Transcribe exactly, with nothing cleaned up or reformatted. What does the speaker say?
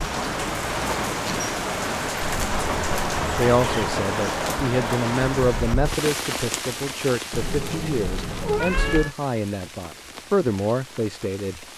They also said that he had been a member of the Methodist Episcopal Church for fifty years and stood high in that thought. Furthermore, they stated,